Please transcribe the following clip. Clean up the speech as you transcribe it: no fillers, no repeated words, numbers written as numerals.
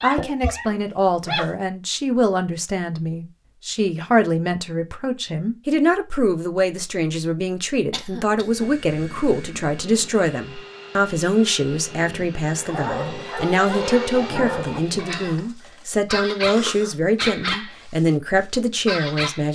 I can explain it all to her, and she will understand me." She hardly meant to reproach him. He did not approve the way the strangers were being treated, and thought it was wicked and cruel to try to destroy them. Off his own shoes after he passed the guard, and now he tiptoed carefully into the room, set down the royal shoes very gently, and then crept to the chair where His Majesty